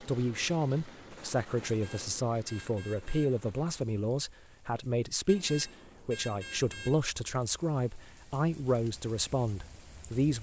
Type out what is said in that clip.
W. Sharman, Secretary of the Society for the Repeal of the Blasphemy Laws, had made speeches which I should blush to transcribe, I rose to respond. These